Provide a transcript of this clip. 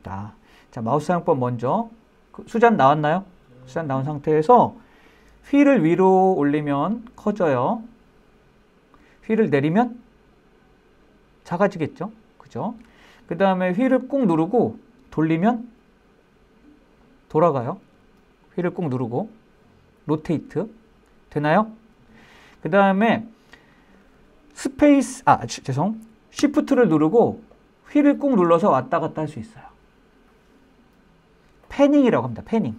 자, 마우스 사용법 먼저. 수잔 나왔나요? 수잔 나온 상태에서 휠을 위로 올리면 커져요. 휠을 내리면 작아지겠죠? 그죠? 그 다음에 휠을 꾹 누르고 돌리면 돌아가요. 휠을 꾹 누르고 로테이트 되나요? 그 다음에 쉬프트를 누르고 휠을 꾹 눌러서 왔다 갔다 할 수 있어요. 패닝이라고 합니다. 패닝.